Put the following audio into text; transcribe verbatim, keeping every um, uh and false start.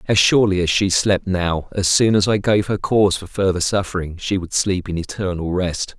As surely as she slept now, as soon as I gave her cause for further suffering, she would sleep in eternal rest.